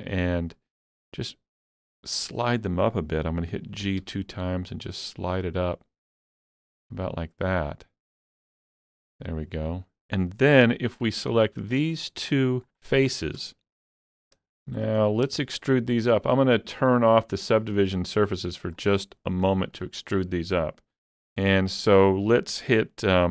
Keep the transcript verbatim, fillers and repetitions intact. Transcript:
and just slide them up a bit. I'm going to hit G two times and just slide it up about like that. There we go. And then if we select these two faces, now let's extrude these up. I'm going to turn off the subdivision surfaces for just a moment to extrude these up. And so let's hit um,